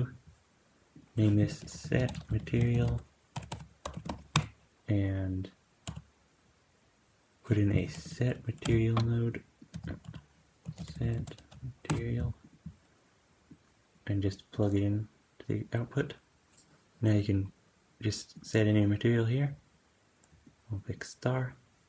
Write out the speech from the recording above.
name this set material and put in a set material node, set material, and just plug it in to the output. Now you can just set any material here. I'll pick star,